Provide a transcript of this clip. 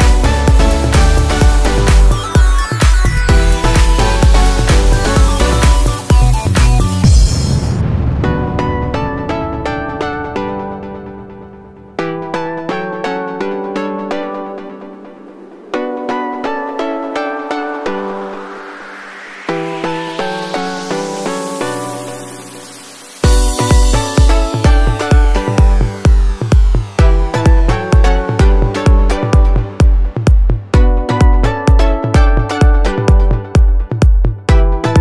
(no speech)